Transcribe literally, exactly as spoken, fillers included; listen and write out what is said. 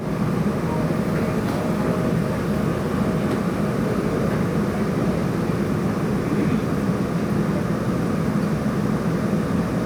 (no speech)